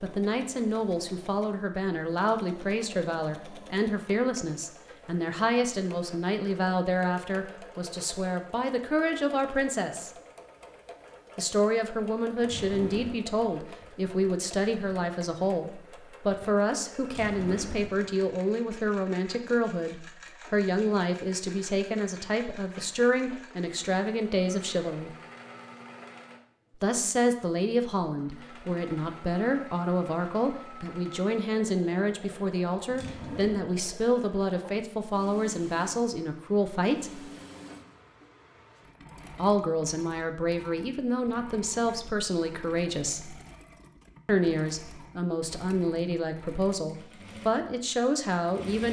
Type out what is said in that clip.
But the knights and nobles who followed her banner loudly praised her valor and her fearlessness, and their highest and most knightly vow thereafter was to swear by the courage of our princess. The story of her womanhood should indeed be told if we would study her life as a whole. But for us, who can in this paper deal only with her romantic girlhood, her young life is to be taken as a type of the stirring and extravagant days of chivalry. Thus says the Lady of Holland, were it not better, Otto of Arkell, that we join hands in marriage before the altar, than that we spill the blood of faithful followers and vassals in a cruel fight? All girls admire bravery, even though not themselves personally courageous. Her ears, a most unladylike proposal, but it shows how, even